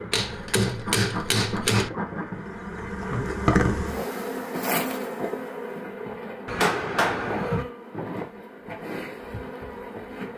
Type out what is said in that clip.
(no speech)